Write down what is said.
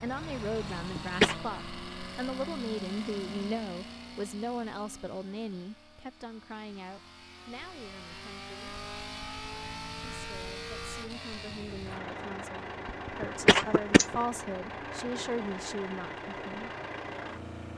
and on they rode round the grass plot, and the little maiden, who, you know, was no one else but old Nanny, kept on crying out, "Now we are in the country." She stared, but soon comprehending all the counsel Hertz was uttering falsehood, she assured me she would not complain.